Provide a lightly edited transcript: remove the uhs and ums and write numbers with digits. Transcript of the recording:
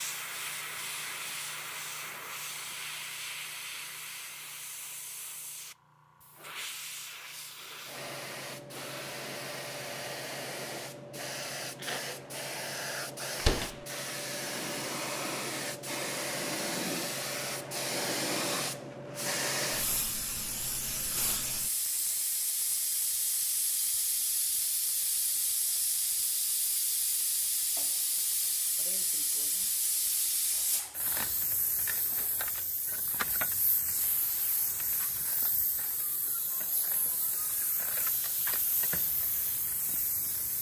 (no speech)